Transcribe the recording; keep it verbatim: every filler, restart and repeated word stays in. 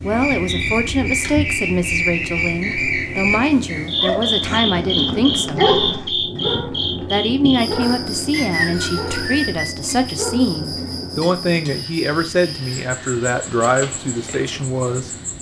Well, it was a fortunate mistake, said Missus Rachel Lynde. Though, mind you, there was a time I didn't think so. That evening I came up to see Anne, and she treated us to such a scene. The only thing that he ever said to me after that drive to the station was,